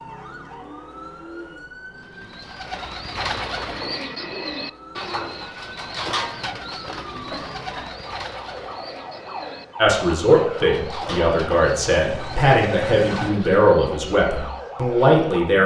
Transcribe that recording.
Last resort thing, the other guard said, patting the heavy blue barrel of his weapon. Lightly there.